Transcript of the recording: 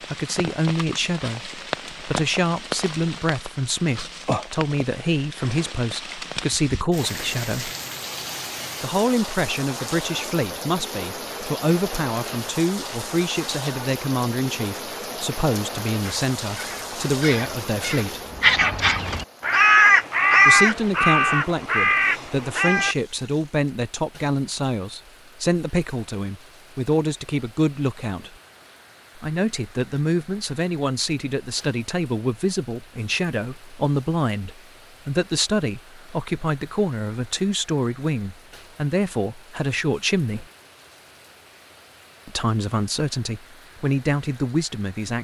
I could see only its shadow, but a sharp, sibilant breath from Smith told me that he, from his post, could see the cause of the shadow. The whole impression of the British fleet must be to overpower from 2 or 3 ships ahead of their Commander-in-Chief, supposed to be in the centre, to the rear of their fleet. Received an account from Blackwood that the French ships had all bent their top-gallant sails, sent the Pickle to him, with orders to keep a good lookout. I noted that the movements of anyone seated at the study table were visible, in shadow, on the blind, and that the study occupied the corner of a 2-storied wing, and therefore had a short chimney. At times of uncertainty, when he doubted the wisdom of his action,